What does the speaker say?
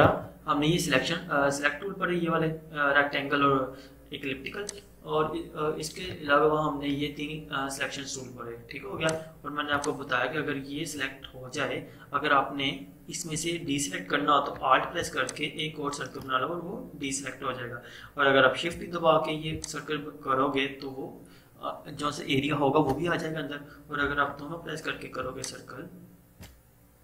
हमने ये select tool पर ये वाले रेक्टेंगल और इक्लिप्टिकल, और इसके अलावा हमने ये 3 सिलेक्शन टूल पर, ठीक हो गया। और मैंने आपको बताया कि अगर ये सिलेक्ट हो जाए, अगर आपने इसमें से डीसिलेक्ट करना हो तो आल्ट प्रेस करके एक और सर्कल बना लो और वो डीसिलेक्ट हो जाएगा। और अगर आप शिफ्ट दबा के ये सर्कल करोगे तो वो जो से एरिया होगा वो भी आ जाएगा अंदर। और अगर आप दोनों प्रेस करके करोगे सर्कल